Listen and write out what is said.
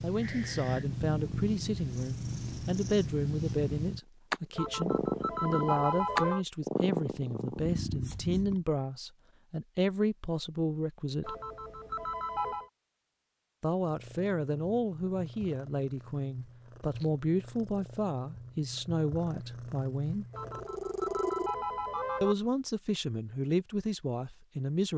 They went inside and found a pretty sitting room and a bedroom with a bed in it, a kitchen and a larder furnished with everything of the best in tin and brass and every possible requisite. Thou art fairer than all who are here, Lady Queen, but more beautiful by far is Snow White, I ween. There was once a fisherman who lived with his wife in a miserable